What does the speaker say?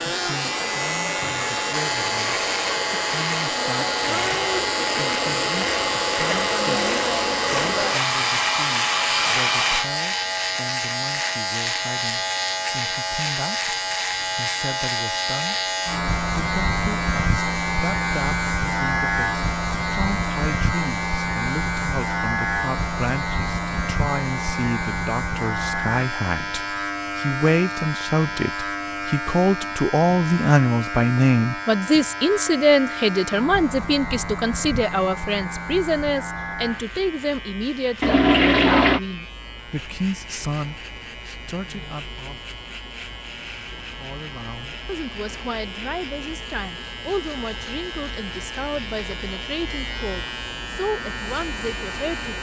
When the fear removes, the meaning starts there. Instead, Prince sits right under the tree where the crow and the monkey were hiding. When he came back and said that he was done, the doctor crept up behind the horse, climbed high trees, and looked out from the top branches to try and see the doctor's sky hat. He waved and shouted. He called to all the animals by name. But this incident had determined the Pinkies to consider our friends prisoners and to take them immediately before the queen. The king's son started up all around. Everything was quite dry by this time, although much wrinkled and discolored by the penetrating fog. So at once they preferred to